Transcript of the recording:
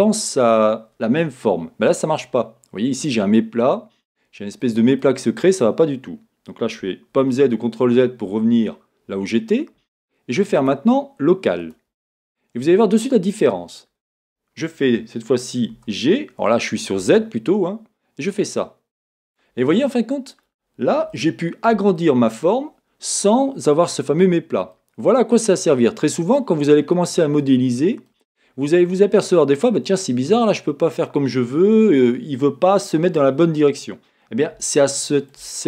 pense à la même forme. Ben là, ça marche pas. Vous voyez, ici, j'ai un méplat. J'ai une espèce de méplat qui se crée, ça va pas du tout. Donc là, je fais pomme Z ou CTRL Z pour revenir là où j'étais. Et je vais faire maintenant local. Et vous allez voir de suite la différence. Je fais cette fois-ci G. Alors là, je suis sur Z plutôt. Et je fais ça. Et vous voyez, en fin de compte, là, j'ai pu agrandir ma forme sans avoir ce fameux méplat. Voilà à quoi ça va servir. Très souvent, quand vous allez commencer à modéliser, vous allez vous apercevoir des fois, bah, tiens, c'est bizarre, là, je ne peux pas faire comme je veux, il ne veut pas se mettre dans la bonne direction. Eh bien, c'est